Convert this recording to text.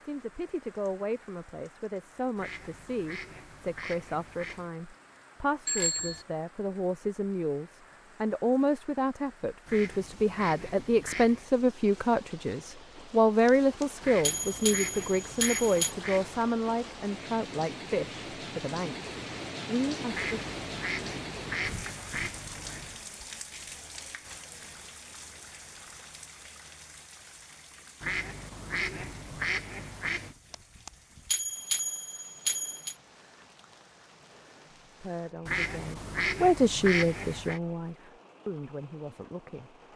"Seems a pity to go away from a place where there's so much to see," said Chris after a time. Pasturage was there for the horses and mules, and almost without effort food was to be had at the expense of a few cartridges, while very little skill was needed for Griggs and the boys to draw salmon-like and trout-like fish to the bank. Purred Uncle John. "Where does she live, this young wife?" Boomed when he wasn't looking.